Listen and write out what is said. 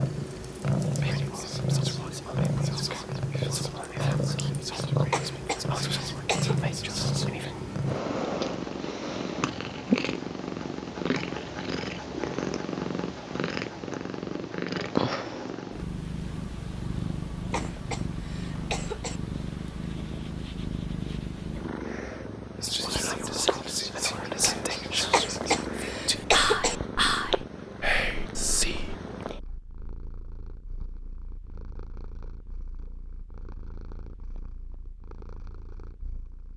(no speech)